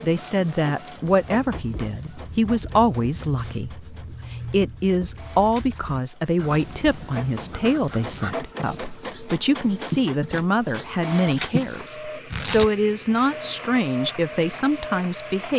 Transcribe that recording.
They said that whatever he did, he was always lucky. It is all because of a white tip on his tail, they summed up. But you can see that their mother had many cares. So it is not strange if they sometimes behave